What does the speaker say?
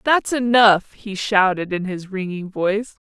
"That's enough," he shouted in his ringing voice.